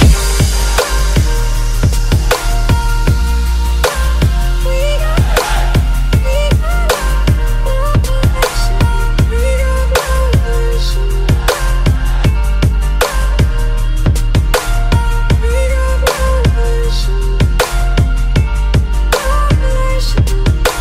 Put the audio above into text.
(no speech)